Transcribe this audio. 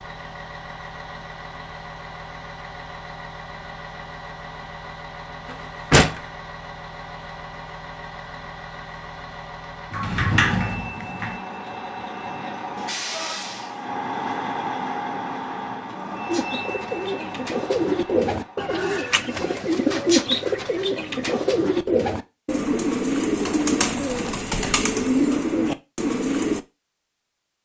(no speech)